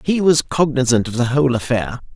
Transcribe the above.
He was cognizant of the whole affair,